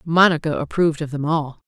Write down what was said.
Monica approved of them all.